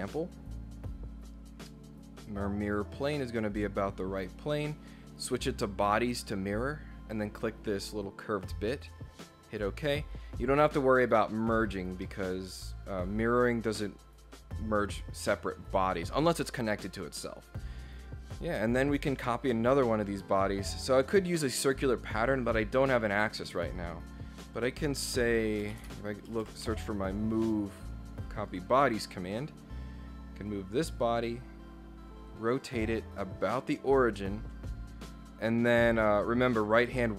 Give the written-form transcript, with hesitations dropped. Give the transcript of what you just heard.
example. Our mirror plane is going to be about the right plane. Switch it to bodies to mirror, and then click this little curved bit. Hit OK. You don't have to worry about merging because mirroring doesn't merge separate bodies unless it's connected to itself. Yeah, and then we can copy another one of these bodies. So I could use a circular pattern, but I don't have an axis right now. But I can say, if I search for my move copy bodies command, I can move this body, rotate it about the origin, and then remember right hand